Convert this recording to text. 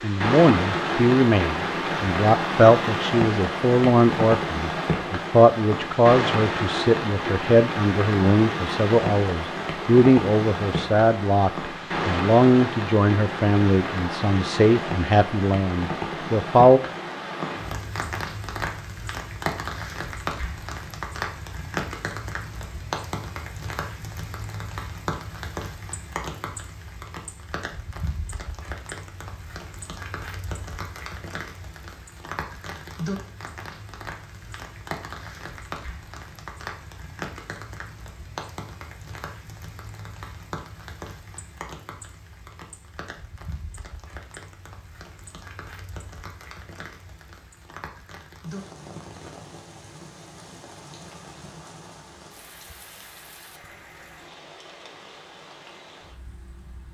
In the morning he remained, and felt that she was a forlorn orphan, a thought which caused her to sit with her head under her wing for several hours, brooding over her sad lot and longing to join her family in some safe and happy land. The Falk